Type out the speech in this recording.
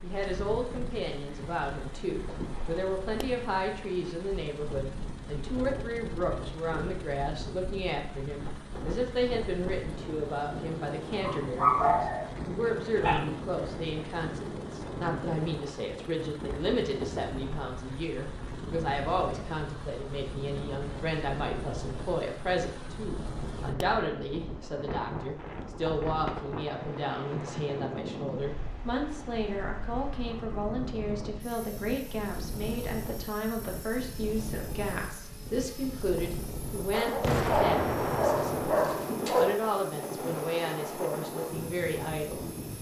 He had his old companions about him, too, for there were plenty of high trees in the neighborhood, and 2 or 3 rooks were on the grass looking after him, as if they had been written to about him by the Canterbury books, who were observing him closely in consequence. Not that I mean to say it's rigidly limited to 70 pounds a year, because I have always contemplated making any young friend I might thus employ a present, too. Undoubtedly, said the doctor, still walking me up and down with his hand on my shoulder. Months later, a call came for volunteers to fill the great gaps made at the time of the first use of gas. This concluded, he went down, but at all events went away on his horse looking very idle.